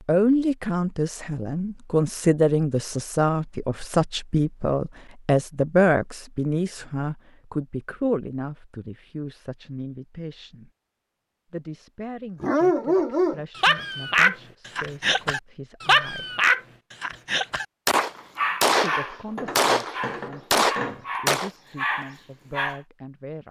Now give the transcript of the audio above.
Only Countess Helen, considering the society of such people as the Burkes beneath her, could be cruel enough to refuse such an invitation. The despairing expression of Natásha's face caught his eye. She was condescending and in this treatment of Berg and Vera.